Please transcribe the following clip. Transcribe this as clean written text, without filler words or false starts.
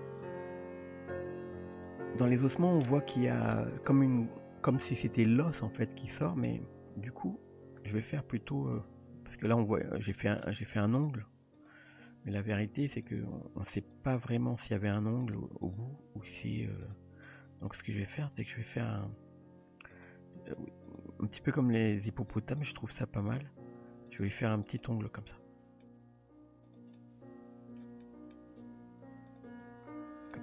Dans les ossements, on voit qu'il y a comme si c'était l'os en fait qui sort, mais du coup, je vais faire plutôt parce que là on voit, j'ai fait un ongle, mais la vérité c'est que on sait pas vraiment s'il y avait un ongle au bout ou si donc ce que je vais faire, c'est que je vais faire un petit peu comme les hippopotames, je trouve ça pas mal. Je vais lui faire un petit ongle comme ça.